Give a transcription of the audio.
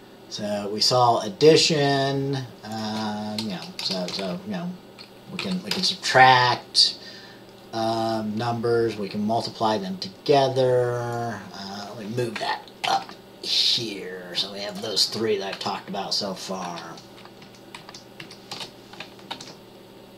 So we saw addition, we can subtract numbers, we can multiply them together. Let me move that up here. So we have those three that I've talked about so far.